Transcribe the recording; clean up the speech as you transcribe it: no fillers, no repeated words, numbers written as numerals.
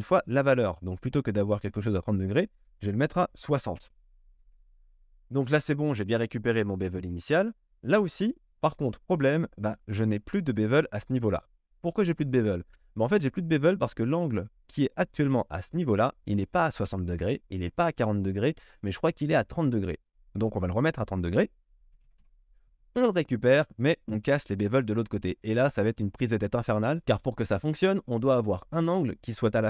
fois la valeur. Donc plutôt que d'avoir quelque chose à 30 degrés, je vais le mettre à 60. Donc là, c'est bon, j'ai bien récupéré mon bevel initial. Là aussi, par contre, problème, je n'ai plus de bevel à ce niveau-là. Pourquoi j'ai plus de bevel? En fait, j'ai plus de bevel parce que l'angle qui est actuellement à ce niveau-là, il n'est pas à 60 degrés, il n'est pas à 40 degrés, mais je crois qu'il est à 30 degrés. Donc, on va le remettre à 30 degrés. On le récupère, mais on casse les bevels de l'autre côté. Et là, ça va être une prise de tête infernale, car pour que ça fonctionne, on doit avoir un angle qui soit à la